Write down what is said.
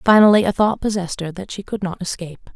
Finally, a thought possessed her that she could not escape.